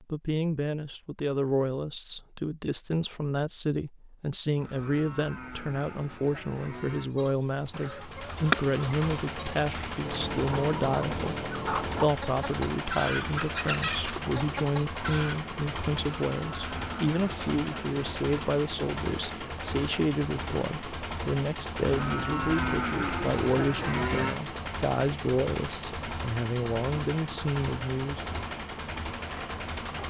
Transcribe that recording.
but being banished with the other royalists to a distance from that city and seeing every event turn out unfortunately for his royal master and threaten him with a catastrophe still more direful, Paul properly retired into France, where he joined the Queen and the Prince of Wales. Even a few who were saved by the soldiers, satiated with blood, were next day miserably butchered by orders from the general, Guy's royalists, and having long been the scene of news